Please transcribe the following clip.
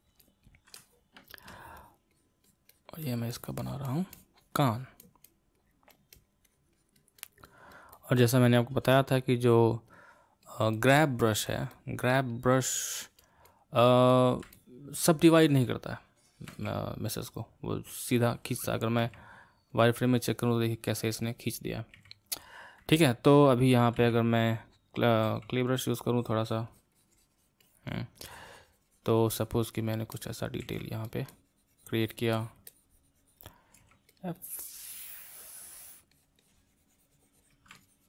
और ये मैं इसका बना रहा हूँ कान। और जैसा मैंने आपको बताया था कि जो ग्रैब ब्रश है, ग्रैब ब्रश सब डिवाइड नहीं करता है मैसेज को, वो सीधा खींचता। अगर मैं वायर फ्रेम में चेक करूँ तो देखिए कैसे इसने खींच दिया। ठीक है, तो अभी यहाँ पे अगर मैं क्ले ब्रश यूज़ करूँ थोड़ा सा, तो सपोज़ कि मैंने कुछ ऐसा डिटेल यहाँ पे क्रिएट किया,